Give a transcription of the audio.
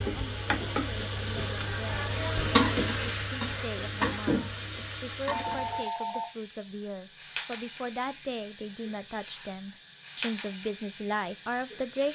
day of the month, prefer to partake of the fruits of the earth, for before that day they do not touch them. Of business life are of the